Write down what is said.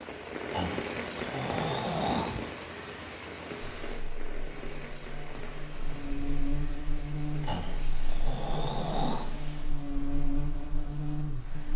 (no speech)